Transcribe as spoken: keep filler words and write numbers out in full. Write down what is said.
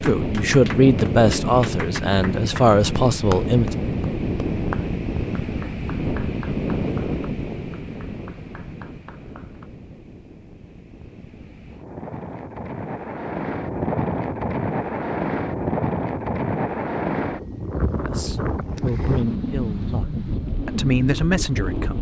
You should read the best authors and, as far as possible, imitate will bring ill luck. To mean that a messenger had come.